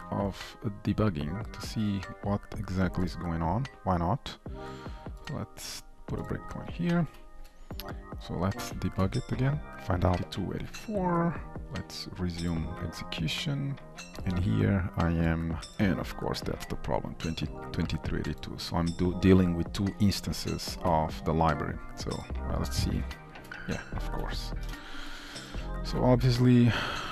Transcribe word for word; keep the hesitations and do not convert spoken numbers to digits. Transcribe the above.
of debugging to see what exactly is going on. Why not? Let's put a breakpoint here. So let's debug it again. Find out two eighty-four. Let's resume execution. And here I am, and of course that's the problem, twenty, twenty-three eighty-two. So I'm do dealing with two instances of the library. So well, let's see. Yeah, of course. So obviously